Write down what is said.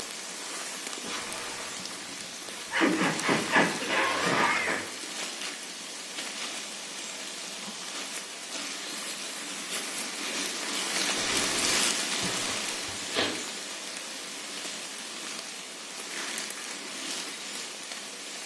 (no speech)